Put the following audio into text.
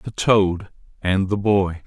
The Toad and the Boy.